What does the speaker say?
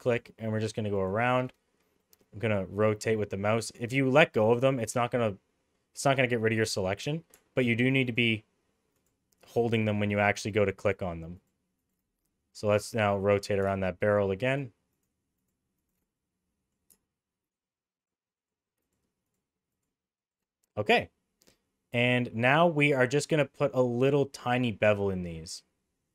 click, and we're just going to go around. I'm going to rotate with the mouse. If you let go of them, it's not going to get rid of your selection, but you do need to be holding them when you actually go to click on them. So let's now rotate around that barrel again. Okay. And now we are just going to put a little tiny bevel in these.